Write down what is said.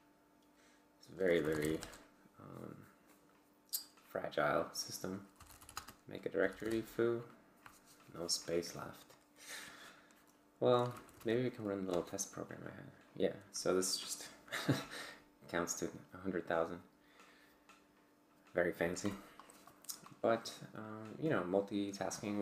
It's a very, very fragile system. Make a directory foo. No space left. Well, maybe we can run the little test program I had. Yeah, so this just counts to 100,000. Very fancy. But, you know, multitasking